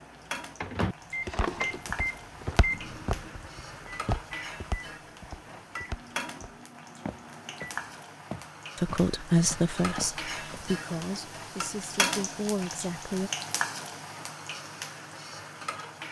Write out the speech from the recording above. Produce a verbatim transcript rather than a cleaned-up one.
Difficult as the first, because the sisters were all exactly